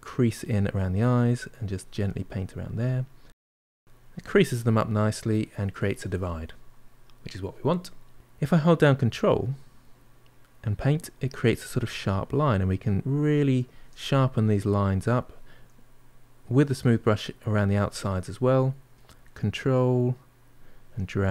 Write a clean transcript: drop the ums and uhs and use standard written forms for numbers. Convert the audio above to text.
crease in around the eyes and just gently paint around there. It creases them up nicely and creates a divide, which is what we want. If I hold down Control and paint, it creates a sort of sharp line, and we can really sharpen these lines up with the smooth brush around the outsides as well. Control and drag